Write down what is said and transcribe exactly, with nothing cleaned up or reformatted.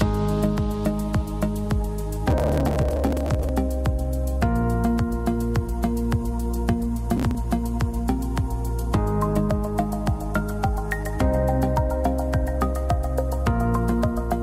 (no speech)